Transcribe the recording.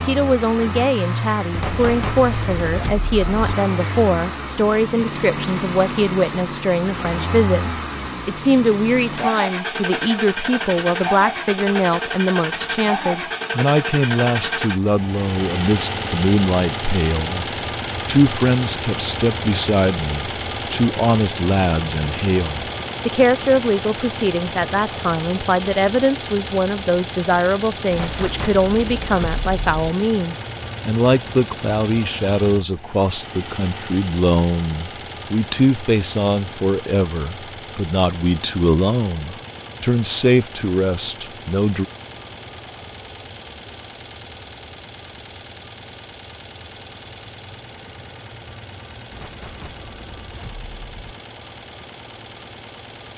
Peeta was only gay and chatty, pouring forth to her, as he had not done before, stories and descriptions of what he had witnessed during the French visit. It seemed a weary time to the eager people while the black figure knelt and the monks chanted. When I came last to Ludlow amidst the moonlight pale, 2 friends kept step beside me, 2 honest lads and hale. The character of legal proceedings at that time implied that evidence was one of those desirable things which could only be come at by foul means. And like the cloudy shadows across the country blown, we 2 face on forever, but not we 2 alone. Turn safe to rest, no